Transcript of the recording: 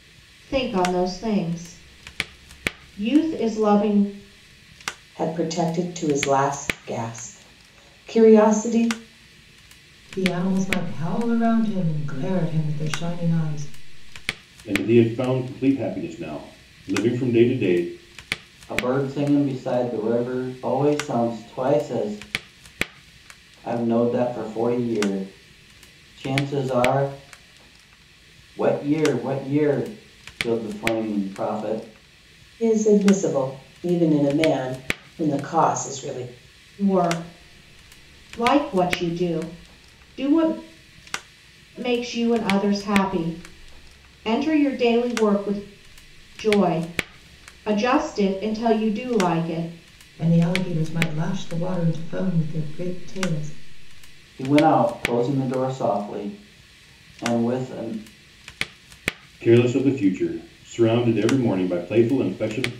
Think on those things. Youth is loving, had protected to his last gasp. Curiosity. The animals might howl around him and glare at him with their shining eyes. And he had found complete happiness now, living from day to day. A bird singing beside the river always sounds twice as... I've known that for 40 years. Chances are, wet year, killed the flaming prophet. Is admissible, even in a man, when the cause is really work. Like what you do. Do what makes you and others happy. Enter your daily work with joy. Adjust it until you do like it. And the alligators might lash the water into foam with their great tails. He went out, closing the door softly, and with an... Careless of the future, surrounded every morning by playful and affectionate